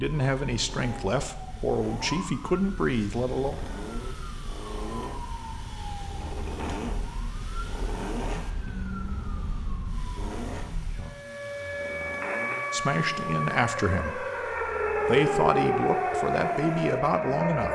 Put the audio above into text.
Didn't have any strength left. Poor old chief, he couldn't breathe, let alone... Smashed in after him. They thought he'd looked for that baby about long enough.